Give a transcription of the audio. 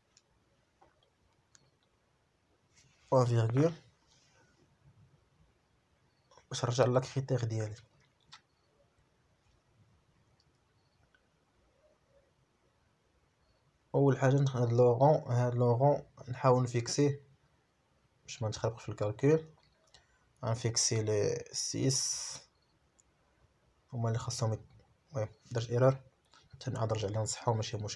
بوان فيرغول باش نرجع لك كريتير ديالي. اول حاجه هاد لوغون نحاول نفيكسيه باش ما نتخربقش في الكالكول. غنفيكسي لي 6 هما اللي خاصهم. المهم درت ايرور، تنعاد نرجع لهم نصحهم ماشي مشكل.